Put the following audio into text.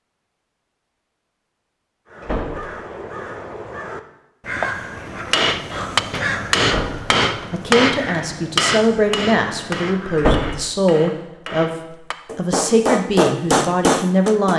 I came to ask you to celebrate a Mass for the repose of the soul of a sacred being whose body can never lie